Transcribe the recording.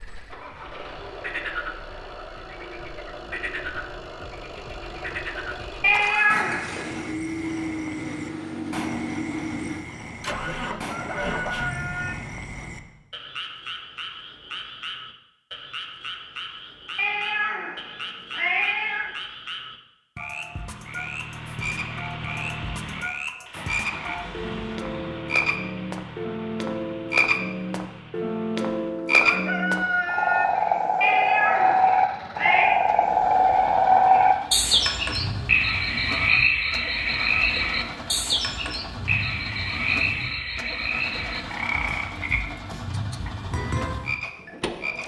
(no speech)